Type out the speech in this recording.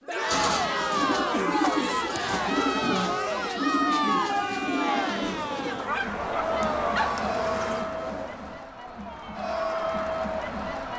(no speech)